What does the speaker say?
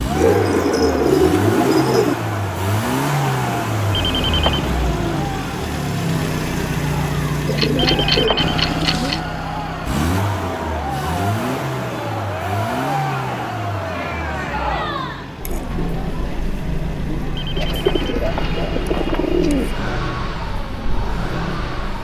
(no speech)